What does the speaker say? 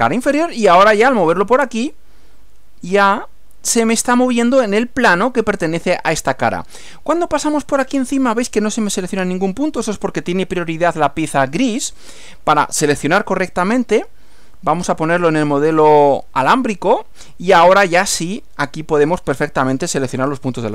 cara inferior, y ahora ya al moverlo por aquí, ya se me está moviendo en el plano que pertenece a esta cara. Cuando pasamos por aquí encima, veis que no se me selecciona ningún punto. Eso es porque tiene prioridad la pieza gris. Para seleccionar correctamente, vamos a ponerlo en el modelo alámbrico, y ahora ya sí, aquí podemos perfectamente seleccionar los puntos del